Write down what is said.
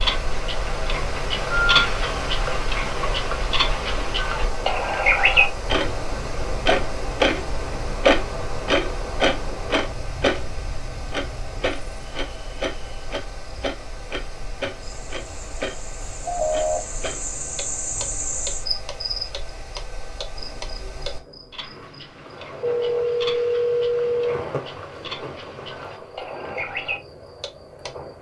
(no speech)